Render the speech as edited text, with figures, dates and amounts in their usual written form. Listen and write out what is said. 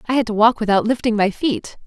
I had to walk without lifting my feet.